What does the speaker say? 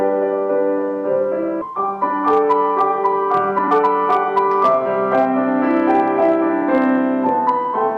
(no speech)